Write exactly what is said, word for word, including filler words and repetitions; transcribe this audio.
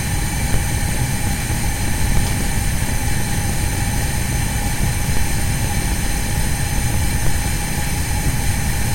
(no speech)